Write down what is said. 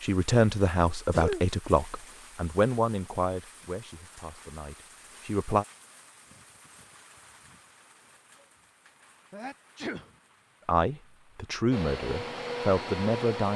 She returned to the house about 8 o'clock, and when one inquired where she had passed the night, she replied, I, the true murderer, felt the never-dying